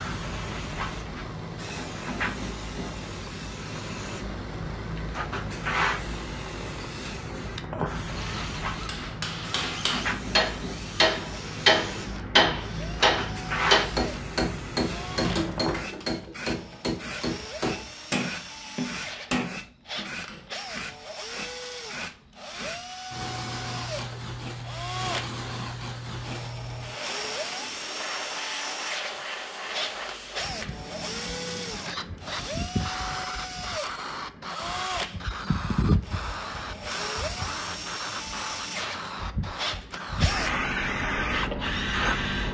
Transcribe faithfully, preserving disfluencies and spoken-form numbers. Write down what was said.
(no speech)